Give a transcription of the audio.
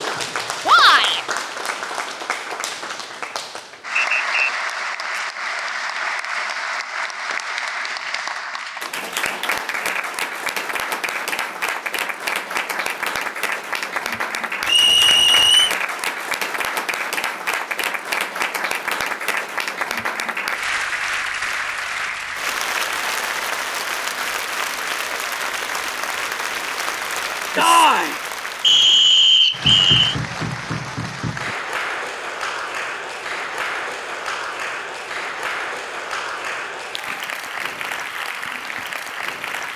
Why? Die!